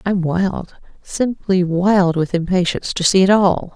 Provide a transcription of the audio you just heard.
I'm wild, simply wild with impatience to see it all.